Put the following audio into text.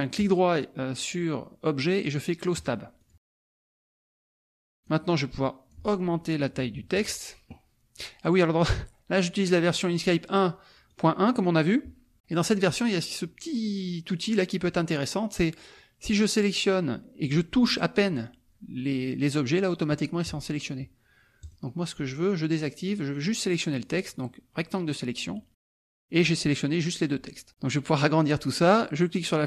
un clic droit sur objet et je fais close tab. Maintenant je vais pouvoir augmenter la taille du texte. Ah oui, alors là j'utilise la version Inkscape 1.1 comme on a vu, et dans cette version il y a ce petit outil là qui peut être intéressant, c'est si je sélectionne et que je touche à peine les objets, là automatiquement ils sont sélectionnés. Donc moi ce que je veux, je désactive, je veux juste sélectionner le texte, donc rectangle de sélection, et j'ai sélectionné juste les deux textes. Donc je vais pouvoir agrandir tout ça, je clique sur la